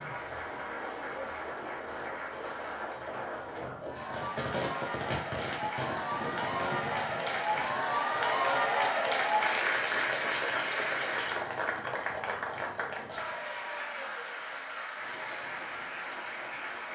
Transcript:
(no speech)